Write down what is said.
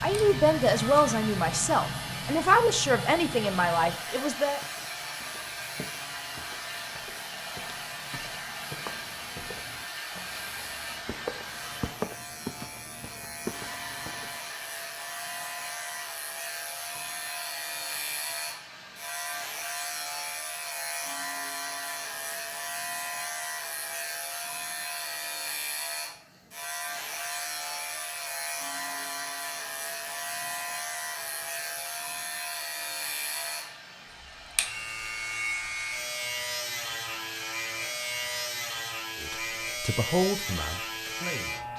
I knew Benda as well as I knew myself, and if I was sure of anything in my life, it was that... To behold the man flame.